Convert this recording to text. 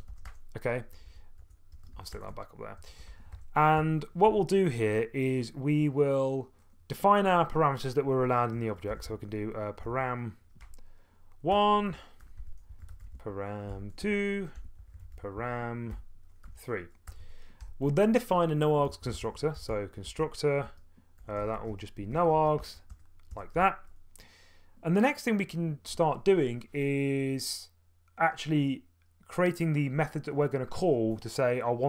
Okay, I'll stick that back up there. And what we'll do here is we will define our parameters that we're allowed in the object. So we can do param 1, param 2, param 3. We'll then define a noargs constructor. So constructor, that will just be noargs, like that. And the next thing we can start doing is actually creating the method that we're going to call to say, I want